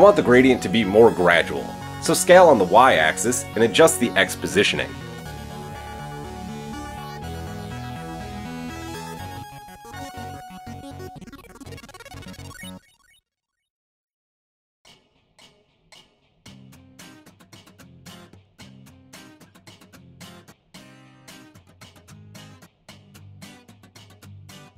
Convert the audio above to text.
I want the gradient to be more gradual, so scale on the y-axis and adjust the x positioning.